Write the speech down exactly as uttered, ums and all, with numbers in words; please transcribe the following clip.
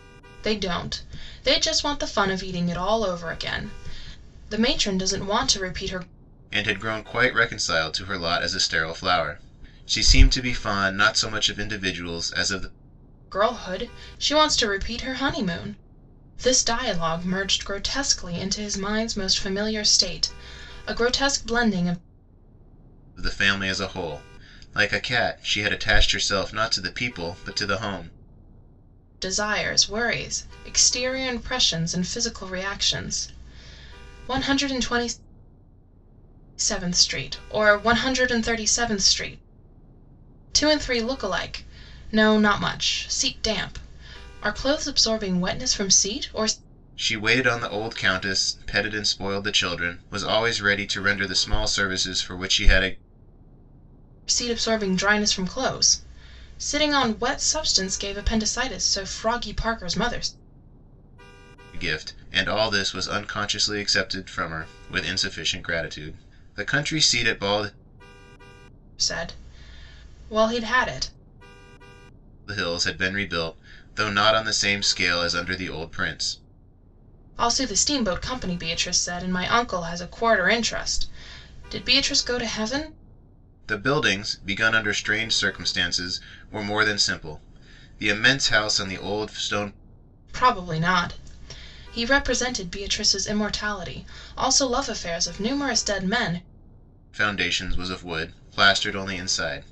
They don't. They just want the fun of eating it all over again. The matron doesn't want to repeat her..." and had grown quite reconciled to her lot as a sterile flower. She seemed to be fond not so much of individuals as of the girlhood. She wants to repeat her honeymoon. This dialogue merged grotesquely into his mind's most familiar state, a grotesque blending of the family as a whole. Like a cat, she had attached herself not to the people, but to the home. Desires, worries, exterior impressions, and physical reactions. one hundred twenty-seventh Street, or one hundred thirty-seventh Street. Two and three look alike. No, not much. Seat damp. Are clothes absorbing wetness from seat, or... She waited on the old countess, petted and spoiled the children, was always ready to render the small services for which she had a... seat absorbing dryness from clothes. Sitting on wet substance gave appendicitis, so Froggy Parker's mother's gift, and all this was unconsciously accepted from her, with insufficient gratitude. The country seat at Bald said. Well, he'd had it. The Hills had been rebuilt, though not on the same scale as under the old prince. I'll sue the steamboat company, Beatrice said, and my uncle has a quarter interest. Did Beatrice go to heaven? The buildings, begun under strange circumstances, were more than simple. The immense house on the old stone... Probably not. He represented Beatrice's immortality, also love affairs of numerous dead men. Foundations was of wood, plastered only inside.